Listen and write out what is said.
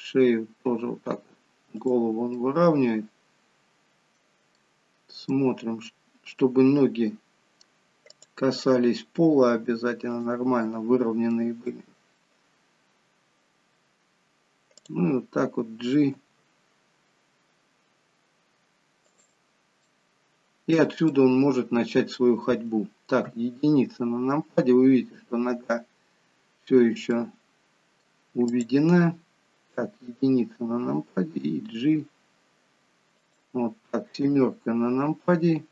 Шею тоже вот так. Голову он выравнивает. Смотрим, чтобы ноги касались пола, обязательно нормально выровненные были. Ну и вот так вот G. И отсюда он может начать свою ходьбу. Так, единица на нампаде. Вы видите, что нога все еще уведена. Так, единица на нампаде и G. Вот так, семерка на нампаде.